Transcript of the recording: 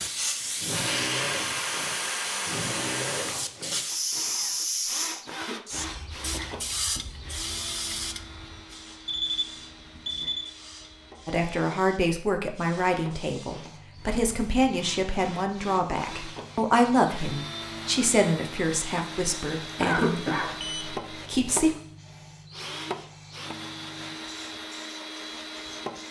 After a hard day's work at my writing table, but his companionship had one drawback. "Oh, I love him," she said in a fierce half-whisper, adding, "Keep secret."